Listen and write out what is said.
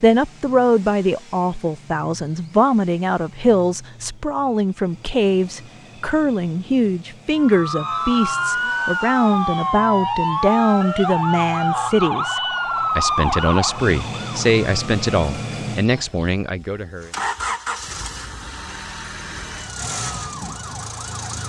Then up the road by the awful thousands, vomiting out of hills, sprawling from caves, curling huge fingers of beasts around and about and down to the man cities. I spent it on a spree. Say I spent it all. And next morning I go to her.